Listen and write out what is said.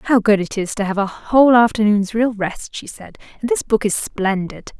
"How good it is to have a whole afternoon's real rest," she said, "and this book is splendid."